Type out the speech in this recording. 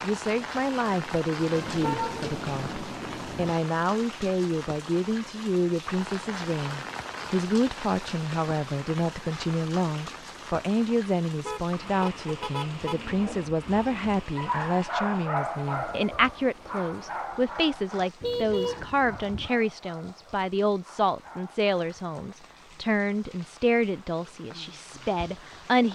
You saved my life by the willow tree, Buttercup, and I now repay you by giving to you your princess's ring. His good fortune, however, did not continue long, for envious enemies pointed out to the king that the princess was never happy unless Charming was near. In accurate clothes, with faces like those carved on cherry stones by the old salts in sailors' homes, turned and stared at Dulcie as she sped, unheeding